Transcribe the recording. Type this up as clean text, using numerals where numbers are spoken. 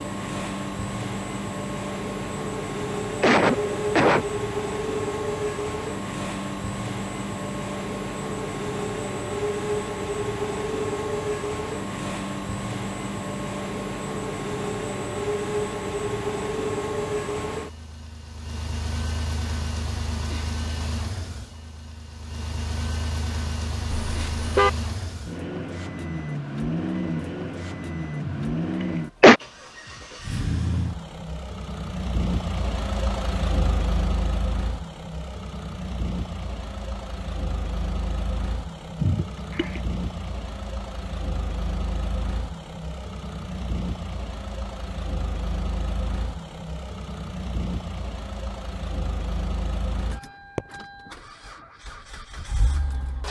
(no speech)